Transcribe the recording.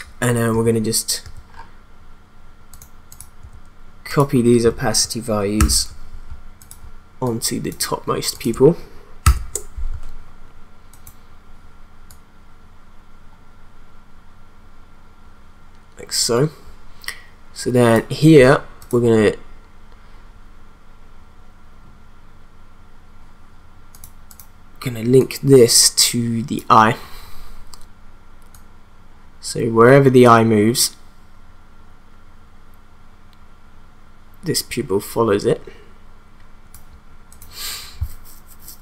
and then we're going to just copy these opacity values onto the topmost pupil. Like so. So then here we're going to link this to the eye. So wherever the eye moves, this pupil follows it.